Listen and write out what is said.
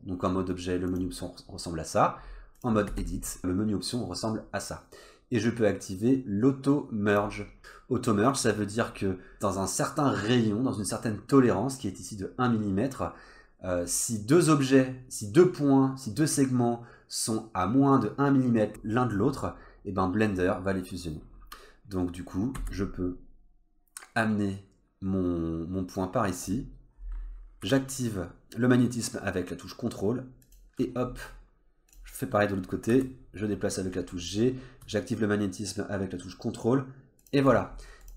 Donc en mode objet, le menu option ressemble à ça. En mode edit, le menu option ressemble à ça. Et je peux activer l'auto-merge. Auto-merge, ça veut dire que dans un certain rayon, dans une certaine tolérance, qui est ici de 1 mm, si deux objets, si deux points, si deux segments sont à moins de 1 mm l'un de l'autre, et ben Blender va les fusionner. Donc du coup, je peux amener mon point par ici, j'active le magnétisme avec la touche CTRL, et hop, je fais pareil de l'autre côté, je déplace avec la touche G, j'active le magnétisme avec la touche CTRL, et voilà.